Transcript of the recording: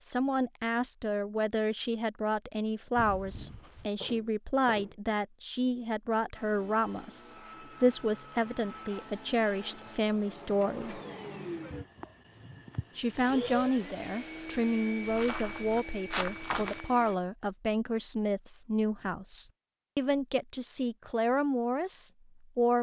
Someone asked her whether she had brought any flowers, and she replied that she had brought her ramas. This was evidently a cherished family story. She found Johnny there, trimming rows of wallpaper for the parlor of Banker Smith's new house. Even get to see Clara Morris? Or